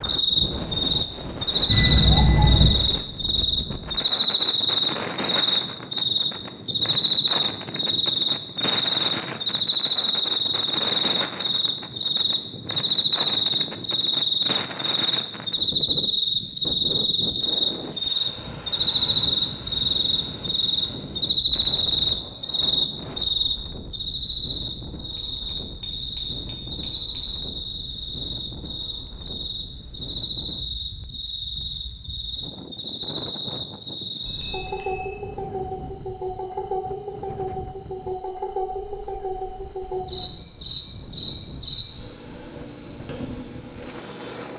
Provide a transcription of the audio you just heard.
(no speech)